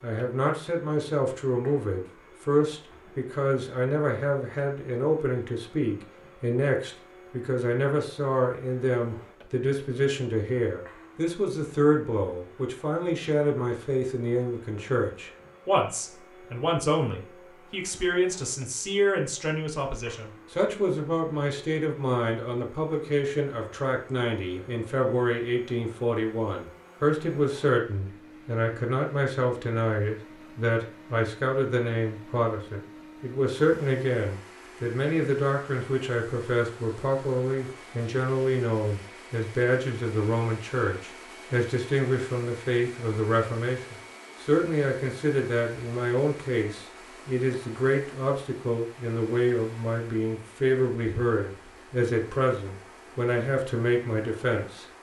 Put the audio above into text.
I have not set myself to remove it, first, because I never have had an opening to speak, and next, because I never saw in them the disposition to hear. This was the third blow, which finally shattered my faith in the Anglican Church. Once, and once only, he experienced a sincere and strenuous opposition. Such was about my state of mind on the publication of Tract 90 in February 1841. First it was certain, and I could not myself deny it, that I scouted the name Protestant. It was certain again that many of the doctrines which I professed were popularly and generally known as badges of the Roman Church, as distinguished from the faith of the Reformation. Certainly I considered that, in my own case, it is the great obstacle in the way of my being favorably heard, as at present, when I have to make my defense.